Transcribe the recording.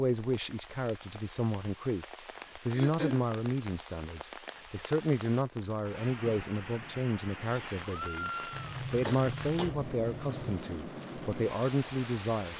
always wish each character to be somewhat increased. They do not admire a medium standard. They certainly do not desire any great and abrupt change in the character of their breeds. They admire solely what they are accustomed to, what they ardently desire